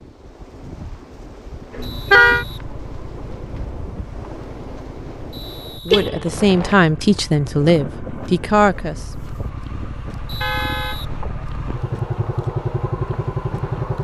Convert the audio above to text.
Would at the same time teach them to live. Picarchus.